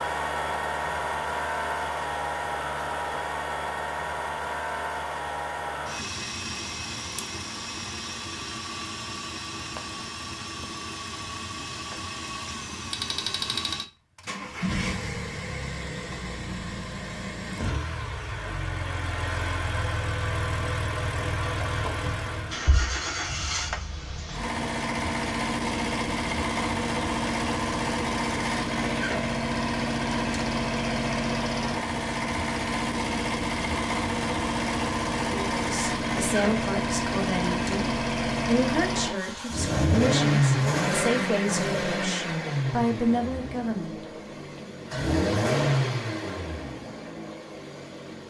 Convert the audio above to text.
Sale part is called Anything. In your current shirt, you describe missions, safe ways to approach by a benevolent government.